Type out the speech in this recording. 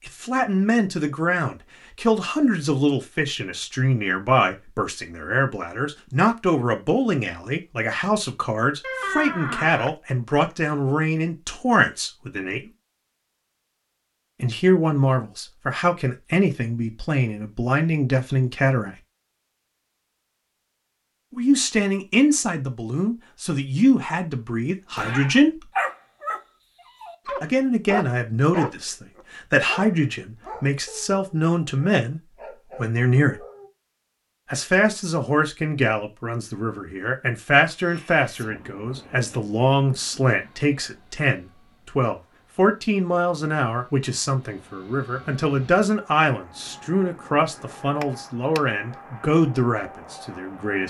It flattened men to the ground, killed hundreds of little fish in a stream nearby, bursting their air bladders, knocked over a bowling alley like a house of cards, frightened cattle, and brought down rain in torrents within 8. And here one marvels, for how can anything be plain in a blinding, deafening cataract? Were you standing inside the balloon so that you had to breathe hydrogen? Again and again I have noted this thing, that hydrogen makes itself known to men when they're near it. As fast as a horse can gallop runs the river here, and faster it goes as the long slant takes it 10, 12, 14 miles an hour, which is something for a river, until a dozen islands strewn across the funnel's lower end goad the rapids to their greatest